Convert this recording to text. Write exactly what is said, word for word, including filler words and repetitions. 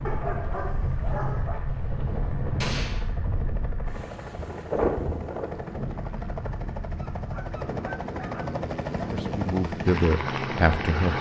We move to the after him.